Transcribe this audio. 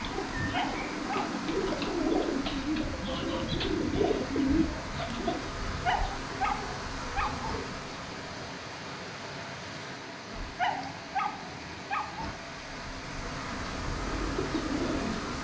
(no speech)